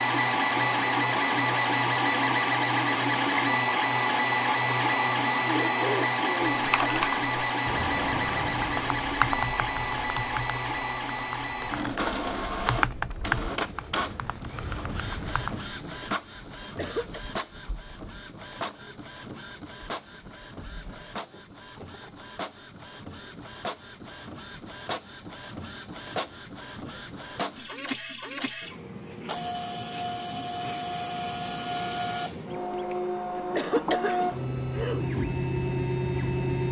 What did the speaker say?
(no speech)